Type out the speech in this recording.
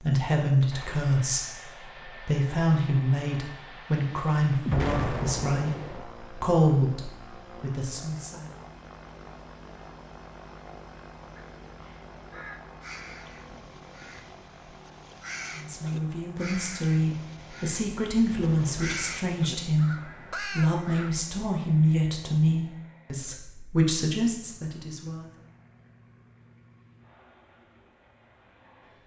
and heaven did curse. They found him laid, when crime for love was rife, cold with the suicide. May reveal the mystery, the secret influence which estranged him. Love may restore him yet to me, which suggests that it is worth